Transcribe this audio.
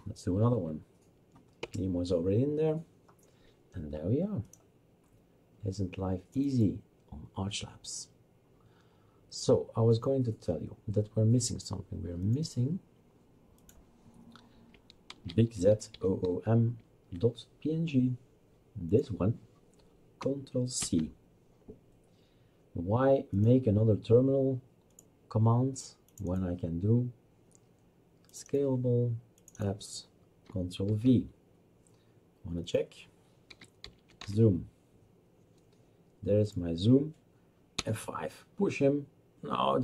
Let's do another one. Nemo is already in there. And there we are. Isn't life easy on Archlabs? So I was going to tell you that we're missing something. We're missing bigzoom.png. This one. Ctrl+C. Why make another terminal command when I can do scalable apps Ctrl+V? Want to check? Zoom. There's my zoom. F5. Push him. No,